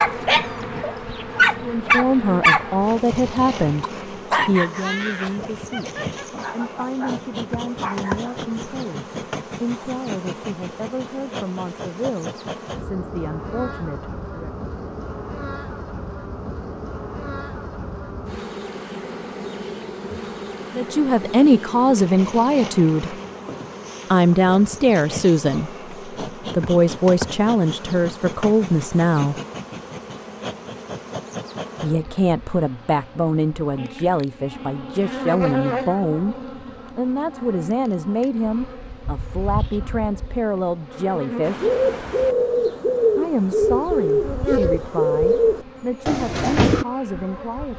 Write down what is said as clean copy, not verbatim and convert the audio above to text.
To inform her of all that had happened, he again resumed his seat, and finding she began to be more composed, inquired if she had ever heard from Montserville since the unfortunate requisition. That you have any cause of inquietude. I'm downstairs, Susan. The boy's voice challenged hers for coldness now. You can't put a backbone into a jellyfish by just showing him the bone. And that's what his aunt has made him, a flappy, transparallel jellyfish. I am sorry, she replied, that you have any cause of inquietude.